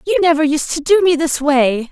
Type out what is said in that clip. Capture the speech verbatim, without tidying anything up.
You never used to do me this way.